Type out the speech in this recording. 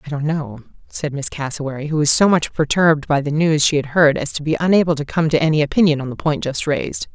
"I don't know," said Miss Cassowary, who was so much perturbed by the news she had heard as to be unable to come to any opinion on the point just raised.